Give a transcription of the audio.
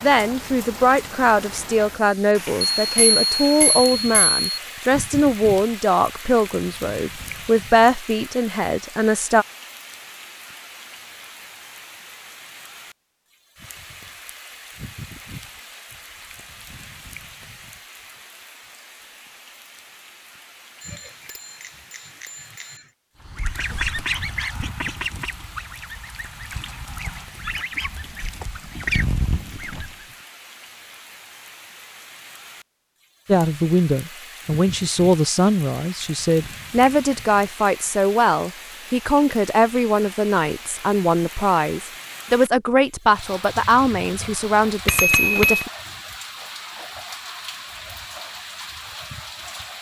Then, through the bright crowd of steel-clad nobles, there came a tall old man, dressed in a worn, dark pilgrim's robe, with bare feet and head, and a staff. Out of the window, and when she saw the sun rise, she said, "Never did Guy fight so well. He conquered every one of the knights and won the prize." There was a great battle, but the Almains who surrounded the city were defeated.